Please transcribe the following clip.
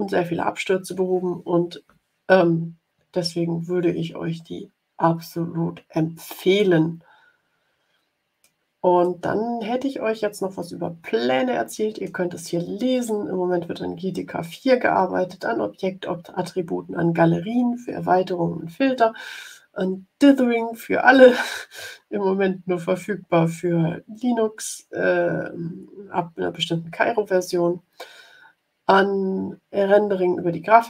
und sehr viele Abstürze behoben. Und deswegen würde ich euch die absolut empfehlen. Und dann hätte ich euch jetzt noch was über Pläne erzählt. Ihr könnt es hier lesen. Im Moment wird an GTK 4 gearbeitet, an Objektattributen, an Galerien für Erweiterungen und Filter, an Dithering für alle. Im Moment nur verfügbar für Linux ab einer bestimmten Cairo-Version. An Rendering über die Grafik.